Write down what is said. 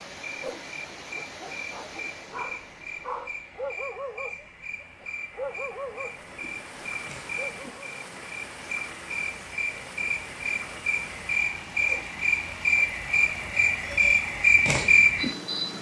(no speech)